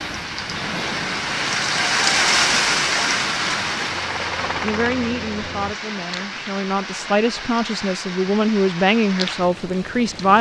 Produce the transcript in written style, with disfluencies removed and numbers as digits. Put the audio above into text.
In a very neat and methodical manner, showing not the slightest consciousness of the woman who was banging herself with increased violence.